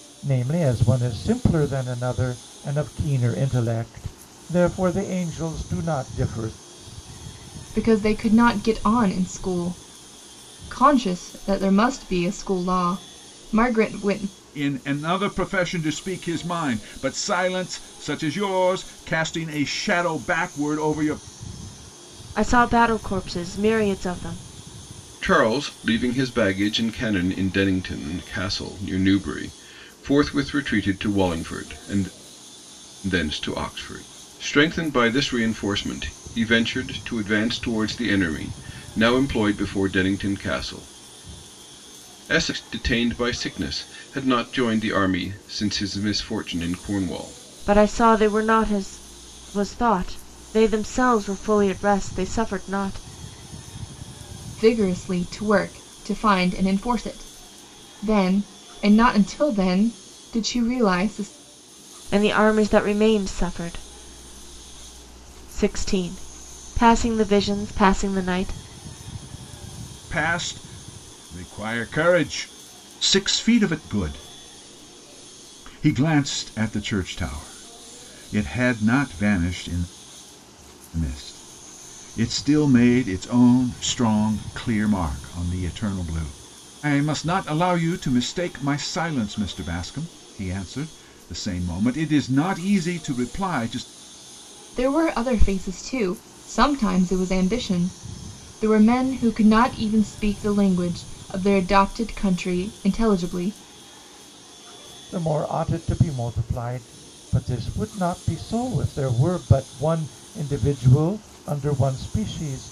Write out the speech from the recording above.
namely, as one is simpler than another and of keener intellect. Therefore the angels do not differ. Because they could not get on in school. Conscious that there must be a school law, Margaret went in another profession to speak his mind, but silence, such as yours, casting a shadow backward over your... I saw battle corpses, myriads of them. Charles, leaving his baggage and cannon in Dennington Castle, near Newbury, forthwith retreated to Wallingford, and thence to Oxford. Strengthened by this reinforcement, he ventured to advance towards the enemy, now employed before Dennington Castle. Essex, detained by sickness, had not joined the army since his misfortune in Cornwall. But I saw they were not as was thought. They themselves were fully at rest, they suffered not. Vigorously to work, to find and enforce it. Then, and not until then, did she realize this. And the armies that remained suffered. 16. Passing the visions, passing the night. Past require courage. 6 feet of it good. He glanced at the church tower. It had not vanished in the mist. It still made its own strong, clear mark on the eternal blue. I must not allow you to mistake my silence, Mr. Bascom, he answered the same moment. It is not easy to reply to... There were other faces, too. Sometimes it was ambition. There were men who could not even speak the language of their adopted country intelligibly. The more ought it to be multiplied, but this would not be so if there were but one individual under one species.